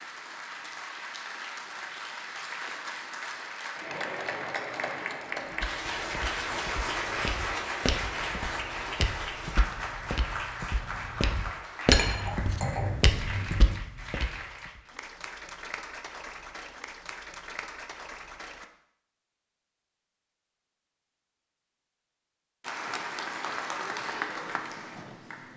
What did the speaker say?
(no speech)